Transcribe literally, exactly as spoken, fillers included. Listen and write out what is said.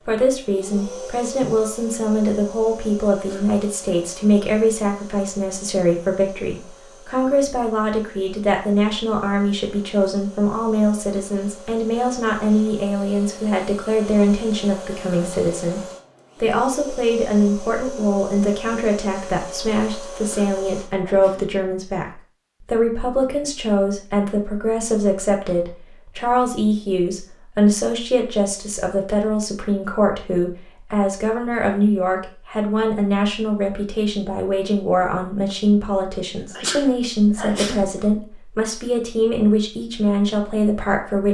For this reason, President Wilson summoned the whole people of the United States to make every sacrifice necessary for victory. Congress by law decreed that the National Army should be chosen from all male citizens, and males not enemy aliens who had declared their intention of becoming citizen. They also played an important role in the counterattack that smashed the salient and drove the Germans back. The Republicans chose, and the Progressives accepted, Charles E. Hughes, an Associate Justice of the Federal Supreme Court who, as governor of New York, had won a national reputation by waging war on machine politicians. "The nation," said the president, "must be a team in which each man shall play the part for which